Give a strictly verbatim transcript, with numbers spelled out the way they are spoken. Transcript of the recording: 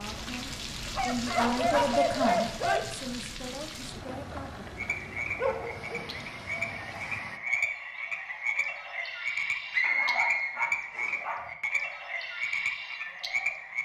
When the owner of the car, so we spread out the square carpet.